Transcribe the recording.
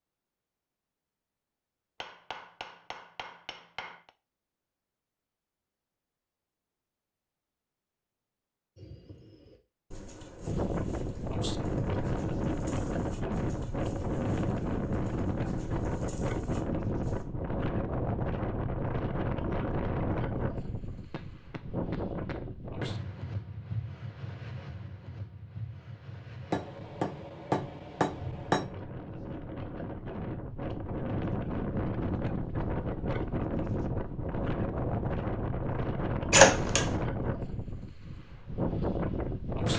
(no speech)